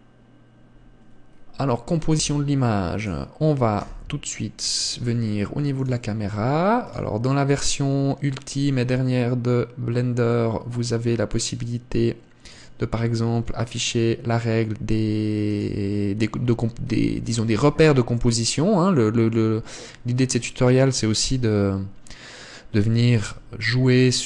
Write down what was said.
Alors, composition de l'image, on va tout de suite venir au niveau de la caméra. Alors, dans la version ultime et dernière de Blender, vous avez la possibilité de, par exemple, afficher la règle des repères de composition. Hein. L'idée de ces tutoriels, c'est aussi de venir jouer